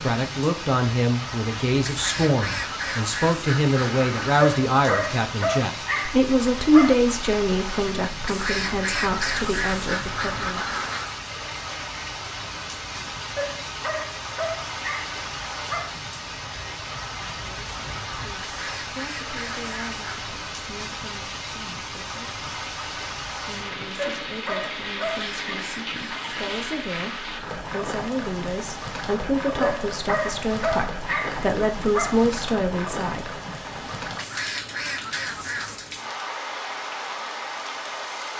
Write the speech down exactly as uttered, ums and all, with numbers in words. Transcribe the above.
Braddock looked on him with a gaze of scorn, and spoke to him in a way that roused the ire of Captain Jack. It was a two days' journey from Jack Pumpkinhead's house to the edge of the Kirkland. There was a door, and several windows, and through the top was struck a straight pipe that led from a small stove inside.